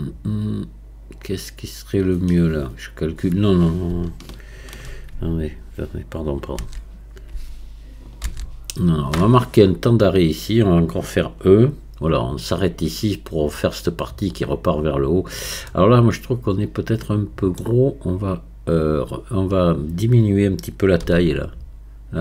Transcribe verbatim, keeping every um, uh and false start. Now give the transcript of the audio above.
Qu'est-ce qui serait le mieux là? Je calcule. Non, non, non. non mais, pardon, pardon. Non, on va marquer un temps d'arrêt ici. On va encore faire E. Voilà, on s'arrête ici pour faire cette partie qui repart vers le haut. Alors là, moi je trouve qu'on est peut-être un peu gros. On va, euh, on va diminuer un petit peu la taille là.